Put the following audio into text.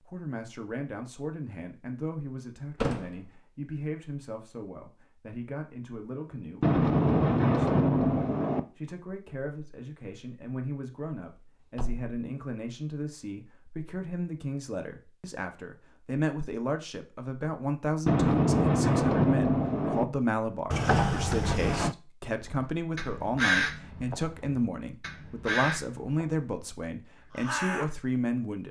Quartermaster ran down sword in hand, and though he was attacked by many, he behaved himself so well that he got into a little canoe. She took great care of his education, and when he was grown up, as he had an inclination to the sea, procured him the king's letter. Days after, they met with a large ship of about 1,000 tons and 600 men, called the Malabar, which they chased, kept company with her all night, and took in the morning, with the loss of only their boatswain and 2 or 3 men wounded.